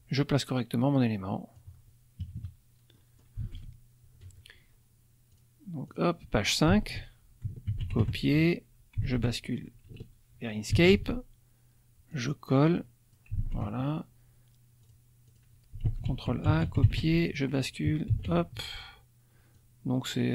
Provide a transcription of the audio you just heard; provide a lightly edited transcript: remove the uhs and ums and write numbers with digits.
je place correctement mon élément. Donc hop, page 5, copier, je bascule vers Inkscape, je colle, voilà, CTRL A, copier, je bascule, hop, donc c'est